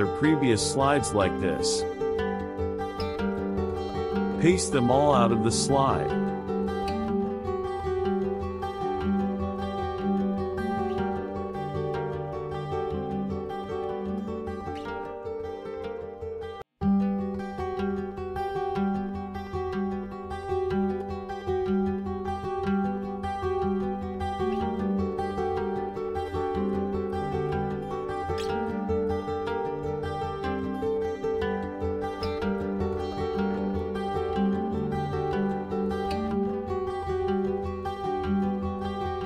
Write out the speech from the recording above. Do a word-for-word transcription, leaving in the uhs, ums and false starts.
previous slides like this. Paste them all out of the slide.